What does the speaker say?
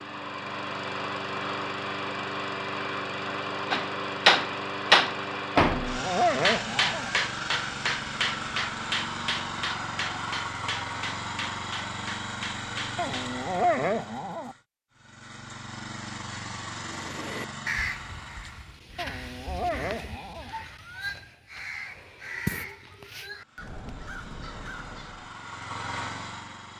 (no speech)